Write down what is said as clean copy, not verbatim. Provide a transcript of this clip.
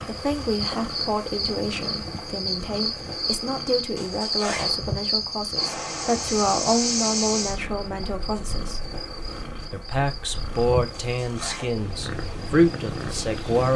The thing we have called intuition they maintain is not due to irregular or supernatural causes, but to our own normal natural mental processes. Their packs bore tanned skins, fruit of the saguaro